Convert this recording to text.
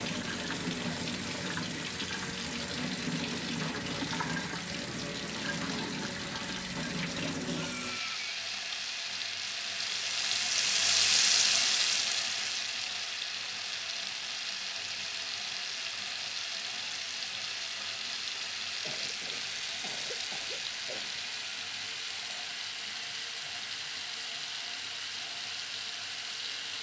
(no speech)